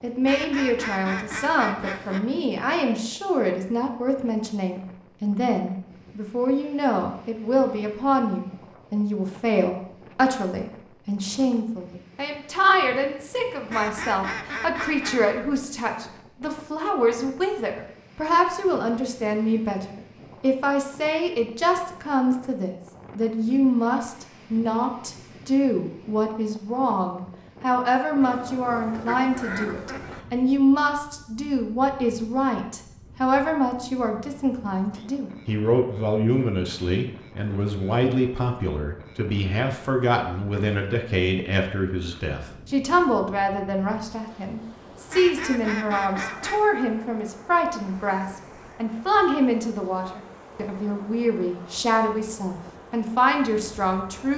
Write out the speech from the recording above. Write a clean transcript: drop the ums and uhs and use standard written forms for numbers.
It may be a trial to some, but for me, I am sure it is not worth mentioning. And then, before you know, it will be upon you, and you will fail, utterly and shamefully. I am tired and sick of myself, a creature at whose touch the flowers wither. Perhaps you will understand me better if I say it just comes to this, that you must not do what is wrong, however much you are inclined to do it, and you must do what is right, however much you are disinclined to do it. He wrote voluminously and was widely popular, to be half forgotten within a decade after his death. She tumbled rather than rushed at him, seized him in her arms, tore him from his frightened grasp, and flung him into the water of your weary, shadowy self, and find your strong, true